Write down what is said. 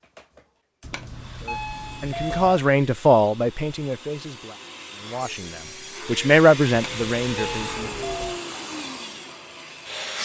and can cause rain to fall by painting their faces black and washing them, which may represent the rain dripping from the